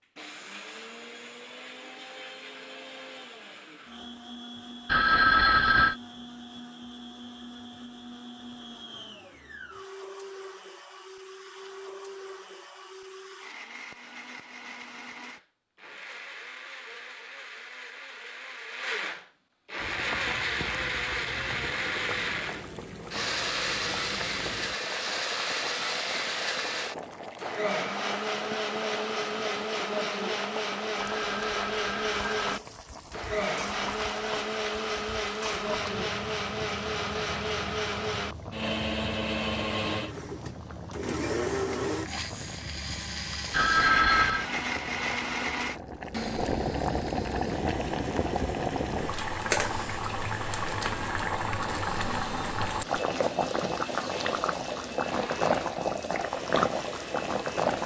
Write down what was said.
(no speech)